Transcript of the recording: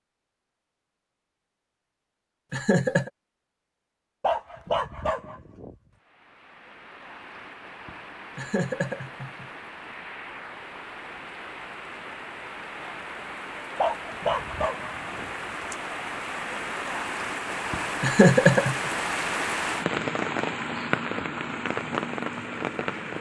(no speech)